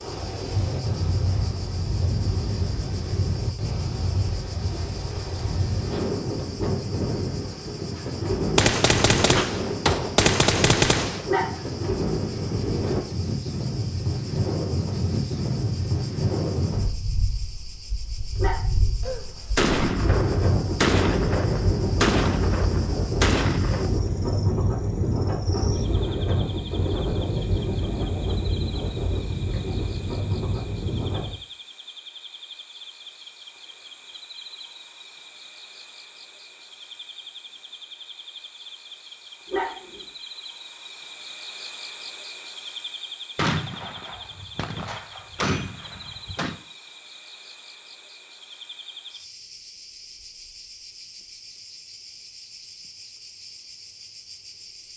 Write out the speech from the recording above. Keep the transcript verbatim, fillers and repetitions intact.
(no speech)